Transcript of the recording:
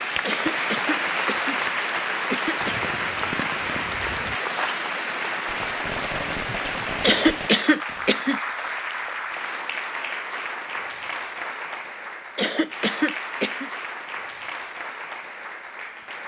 (no speech)